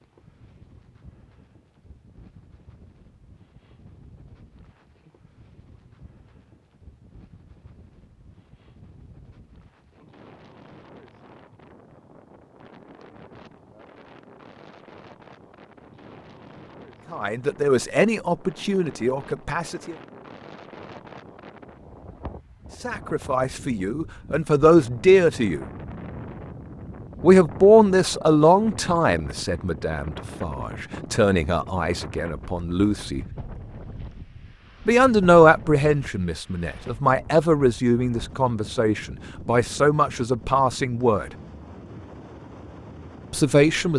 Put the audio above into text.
That there was any opportunity or capacity sacrifice for you and for those dear to you. We have borne this a long time, said Madame Defarge, turning her eyes again upon Lucy. Be under no apprehension, Miss Manette, of my ever resuming this conversation by so much as a passing word. Observation was